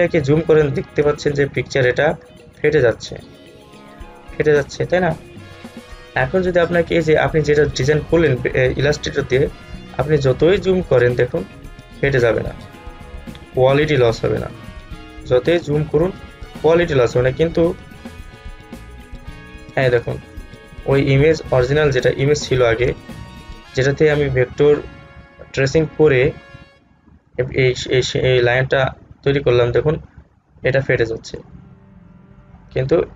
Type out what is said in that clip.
এটাকে জুম করেন, দেখতে পাচ্ছেন যে পিকচার এটা ফেটে যাচ্ছে, তাই না? এখন যদি আপনাকে এই যে আপনি যেটা ডিজাইন করলেন ইলাস্ট্রেটর দিয়ে, আপনি যতই জুম করেন দেখুন ফেটে যাবে না, কোয়ালিটি লস হবে না। যতই জুম করুন কোয়ালিটি লস হবে না। কিন্তু হ্যাঁ দেখুন, ওই ইমেজ অরিজিনাল যেটা ইমেজ ছিল আগে, যেটাতে আমি ভেক্টর ট্রেসিং করে এই লাইনটা তৈরি করলাম, দেখুন এটা ফেটে যাচ্ছে। কিন্তু